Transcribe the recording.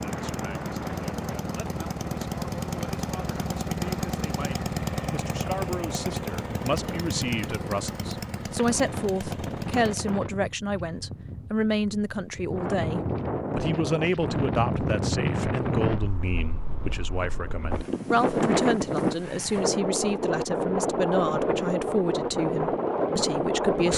Mr. Scarborough's sister must be received at Brussels. So I set forth, careless in what direction I went, and remained in the country all day. But he was unable to adopt that safe and golden mean which his wife recommended. Ralph had returned to London as soon as he received the letter from Mr. Bernard which I had forwarded to him, which could be a